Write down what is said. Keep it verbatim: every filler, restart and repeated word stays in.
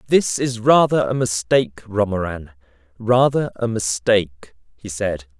"This is rather a mistake, Romoran. Rather a mistake," he said.